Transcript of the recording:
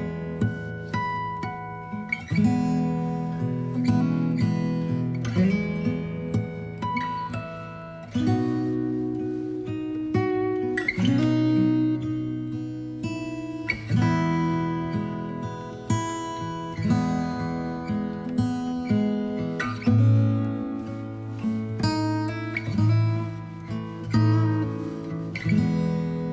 (no speech)